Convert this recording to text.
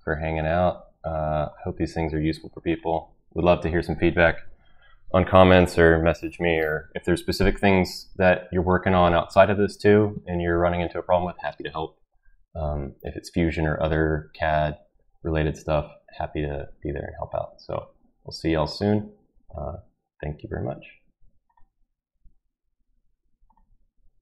for hanging out. I hope these things are useful for people. Would love to hear some feedback on comments, or message me, or if there's specific things that you're working on outside of this too and you're running into a problem with, happy to help. If it's Fusion or other CAD related stuff, happy to be there and help out. So we'll see y'all soon. Thank you very much.